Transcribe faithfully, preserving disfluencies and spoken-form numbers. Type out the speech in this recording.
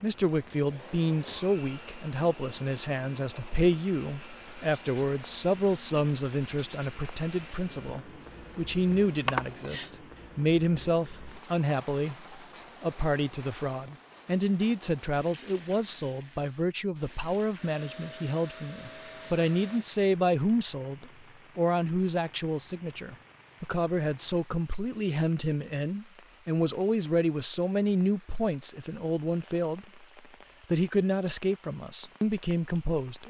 Mister Wickfield, being so weak and helpless in his hands as to pay you, afterwards, several sums of interest on a pretended principal, which he knew did not exist, made himself, unhappily, a party to the fraud. And indeed, said Traddles, it was sold by virtue of the power of management he held from you. But I needn't say by whom sold, or on whose actual signature. Micawber had so completely hemmed him in, and was always ready with so many new points if an old one failed, that he could not escape from us. He became composed,